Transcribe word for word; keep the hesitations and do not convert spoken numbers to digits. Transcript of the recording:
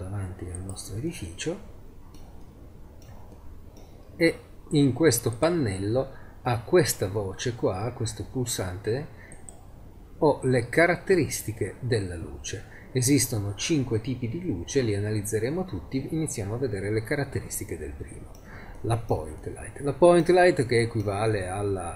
davanti al nostro edificio, e in questo pannello a questa voce qua, a questo pulsante, ho le caratteristiche della luce. Esistono cinque tipi di luce, li analizzeremo tutti. Iniziamo a vedere le caratteristiche del primo. La point light. La point light, che equivale alla